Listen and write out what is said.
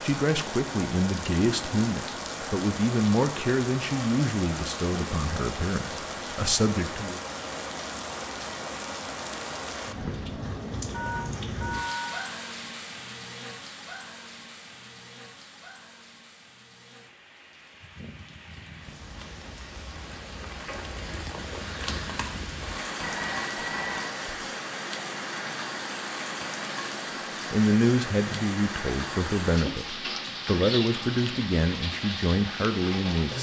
She dressed quickly in the gayest humor, but with even more care than she usually bestowed upon her appearance, a subject to which when the news had to be retold for her benefit. The letter was produced again, and she joined heartily in the